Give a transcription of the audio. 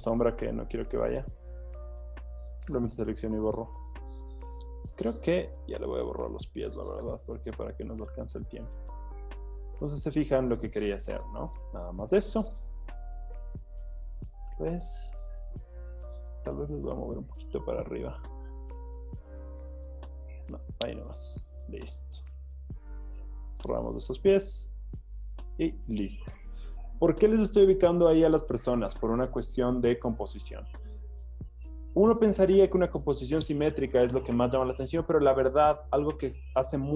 sombra que no quiero que vaya. Simplemente selecciono y borro. Creo que ya le voy a borrar los pies, la verdad, porque para que no nos alcance el tiempo. Entonces se fijan lo que quería hacer, ¿no? Nada más de eso. Pues tal vez les voy a mover un poquito para arriba. No, ahí nomás. Listo. Borramos esos pies. Y listo. ¿Por qué les estoy ubicando ahí a las personas? Por una cuestión de composición. Uno pensaría que una composición simétrica es lo que más llama la atención, pero la verdad, algo que hace